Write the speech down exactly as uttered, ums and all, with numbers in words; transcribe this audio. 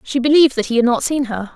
She believed that he had not seen her.